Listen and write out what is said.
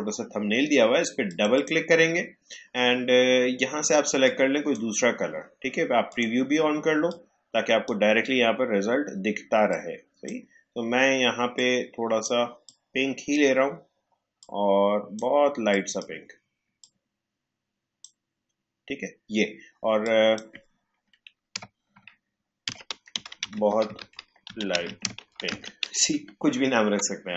छोटा सा थंबनेल दिया हुआ है, इस पर डबल क्लिक करेंगे एंड यहाँ से आप सेलेक्ट कर लें कोई दूसरा कलर। ठीक है, आप प्रीव्यू भी ऑन कर लो ताकि आपको डायरेक्टली यहाँ पर रिजल्ट दिखता रहे। सही, तो मैं यहाँ पे थोड़ा सा पिंक ही ले रहा हूँ और बहुत लाइट सा पिंक। ठीक है, ये और बहुत लाइट पिंक, कुछ भी नाम रख सकते हैं।